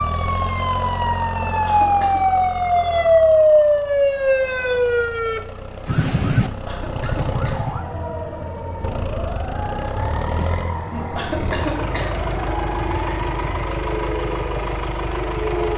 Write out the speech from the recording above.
(no speech)